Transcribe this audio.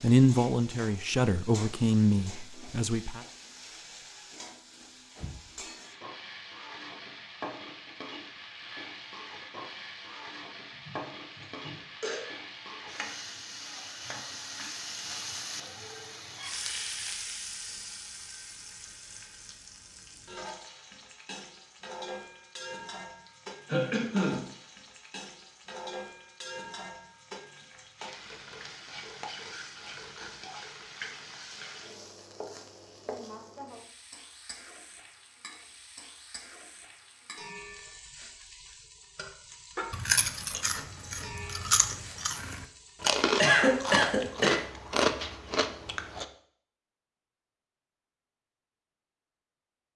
An involuntary shudder overcame me as we passed.